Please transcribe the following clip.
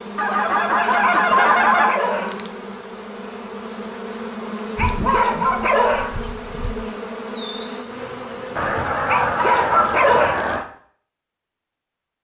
(no speech)